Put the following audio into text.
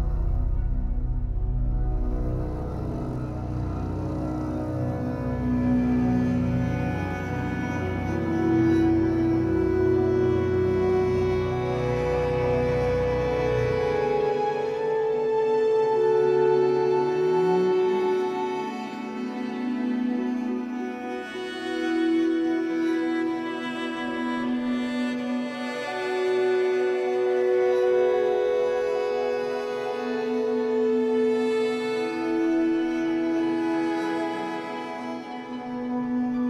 (no speech)